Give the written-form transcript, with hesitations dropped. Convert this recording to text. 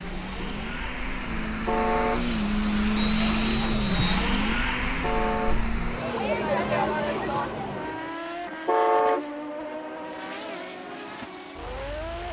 (no speech)